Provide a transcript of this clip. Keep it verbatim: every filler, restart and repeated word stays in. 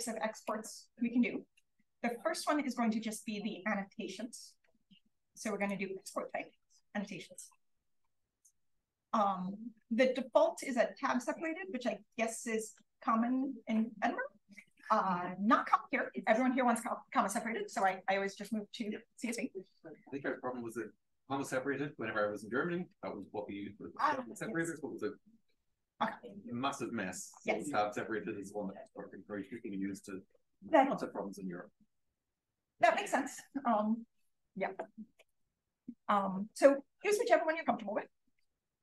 of exports we can do. The first one is going to just be the annotations. So we're going to do export type annotations. Um, the default is a tab separated, which I guess is common in Edinburgh. Uh, not common here. Everyone here wants comma separated, so I, I always just move to C S V. I think our problem was that comma separated whenever I was in Germany. That was what we used for ah, separators, but it was a okay. massive mess. So yes. Tab separated is one that's very frequently used to that, lots of problems in Europe. That makes sense. Um, yeah. Um, so use whichever one you're comfortable with.